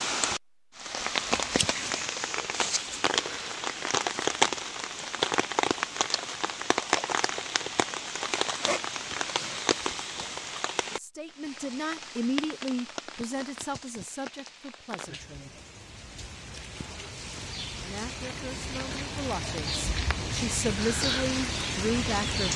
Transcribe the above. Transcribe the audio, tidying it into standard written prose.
The statement did not immediately present itself as a subject for pleasantry. And after a first moment of blushes, she submissively drew back her